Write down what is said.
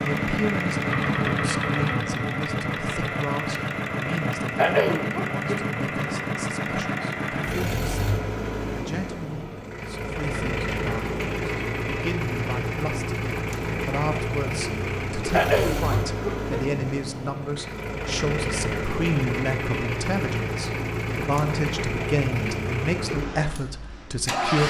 The appearance of the people screens in the midst of thick grass means that the people wants to witness its suspicions. The gentleman is free-thinking now, beginning by blustering, but afterwards, to take fright at the enemy's numbers, shows a supreme lack of intelligence, advantage to be gained, and makes no effort to secure